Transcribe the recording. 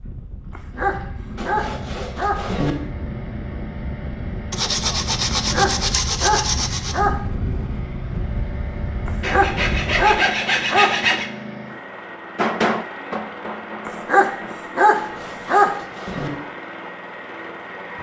(no speech)